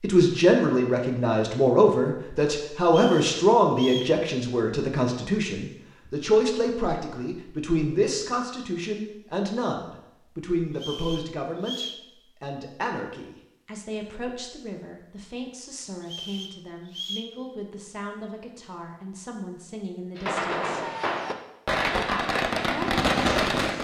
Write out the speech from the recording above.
It was generally recognized, moreover, that however strong the objections were to the Constitution, the choice lay practically between this Constitution and none, between the proposed government and anarchy. As they approached the river, the faint susurra came to them, mingled with the sound of a guitar and someone singing in the distance.